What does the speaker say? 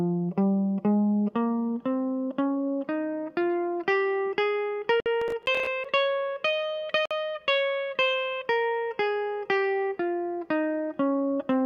(no speech)